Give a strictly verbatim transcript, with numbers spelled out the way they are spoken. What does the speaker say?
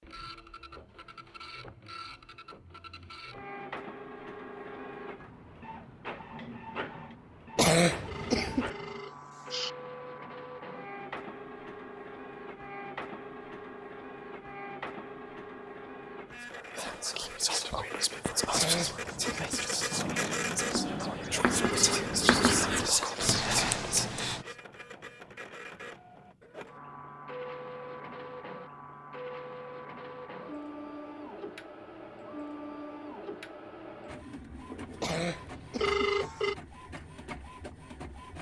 (no speech)